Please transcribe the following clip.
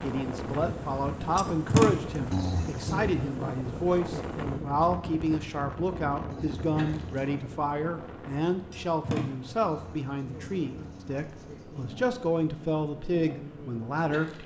Gideon Spilett followed Top, encouraged him, excited him by his voice, while keeping a sharp lookout with his gun ready to fire, and Shellfig himself behind the tree. Stick was just going to fell the pig when the latter